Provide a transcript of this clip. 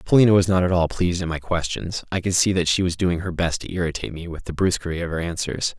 Polina was not at all pleased at my questions. I could see that she was doing her best to irritate me with the brusquerie of her answers.